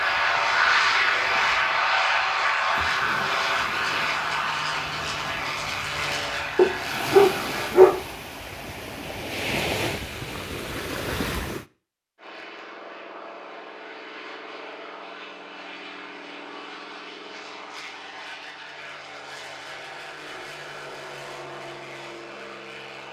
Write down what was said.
(no speech)